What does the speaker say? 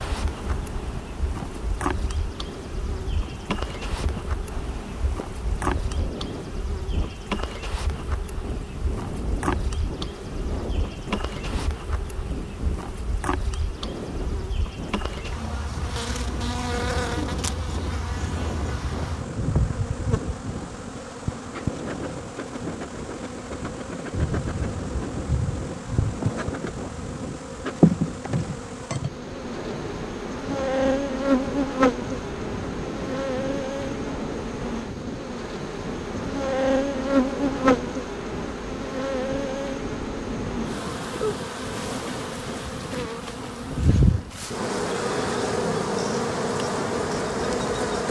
(no speech)